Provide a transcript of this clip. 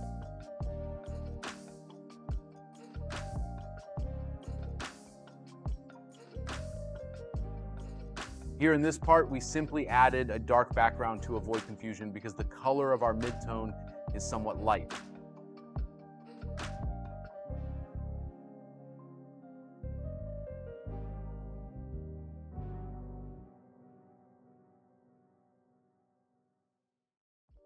Here in this part, we simply added a dark background to avoid confusion because the color of our midtone is somewhat light.